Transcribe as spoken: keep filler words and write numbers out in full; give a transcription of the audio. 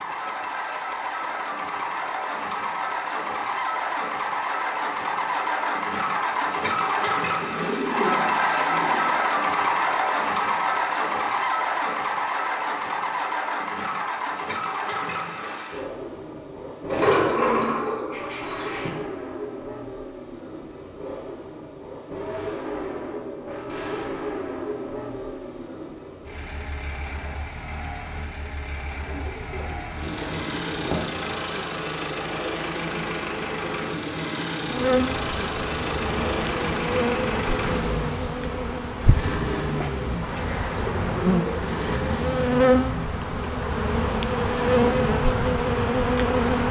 (no speech)